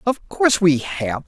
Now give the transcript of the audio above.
Of course we have.